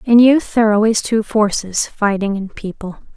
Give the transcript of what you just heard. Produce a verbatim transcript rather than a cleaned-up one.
In youth, there are always two forces fighting in people.